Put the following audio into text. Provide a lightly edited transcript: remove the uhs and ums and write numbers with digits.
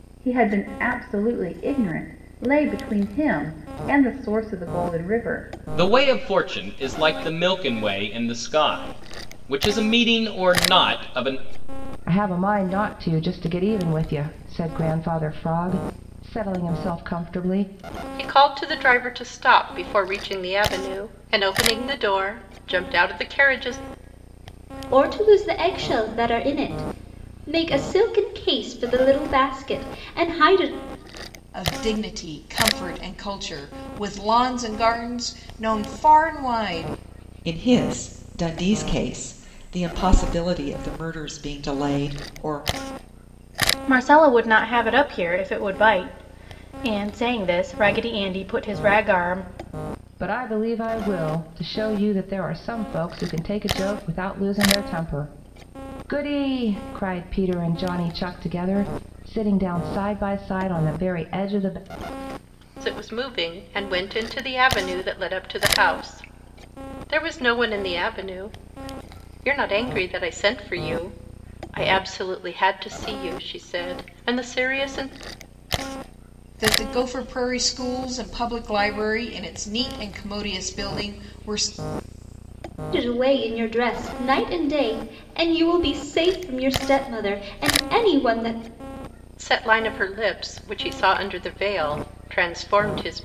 he had been absolutely ignorant, lay between him and the source of the Golden River. The way of fortune is like the Milky Way in the sky, which is a meeting or not of an... I have a mind not to, just to get even with you, said Grandfather Frog, settling himself comfortably. He called to the driver to stop before reaching the avenue, and opening the door, jumped out of the carriages. Or to lose the eggshells that are in it. Make a silken case for the little basket, and hide it. Of dignity, comfort, and culture, with lawns and gardens known far and wide. In his, Dundee's case, the impossibility of the murders being delayed, or... Marcella would not have it up here if it would bite. And saying this, Raggedy Andy put his rag arm... But I believe I will, to show you that there are some folks who can take a joke without losing their temper. Goody! Cried Peter and Johnny Chuck together, sitting down side by side on the very edge of the bed. It was moving and went into the avenue that led up to the house. There was no one in the avenue. You're not angry that I sent for you. I absolutely had to see you, she said, and the serious and... that the Gopher Prairie Schools and Public Library in its neat and commodious building were hid away in your dress night and day, and you will be safe from your stepmother and anyone that... Set line of her lips, which he saw under the veil, transformed his